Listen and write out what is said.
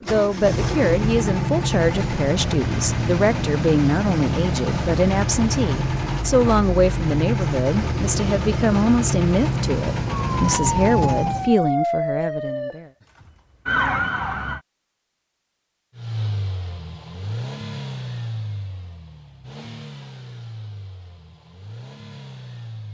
Though but cured, he is in full charge of parish duties, the rector being not only aged, but an absentee. So long away from the neighborhood as to have become almost a myth to it. Mrs. Harewood, feeling for her evident embarrassment.